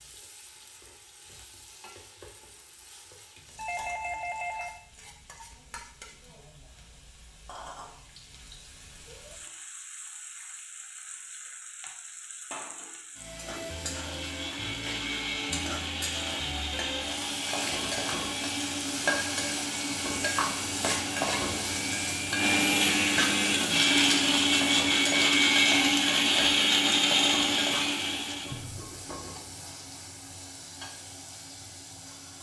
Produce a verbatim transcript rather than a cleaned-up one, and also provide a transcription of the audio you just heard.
(no speech)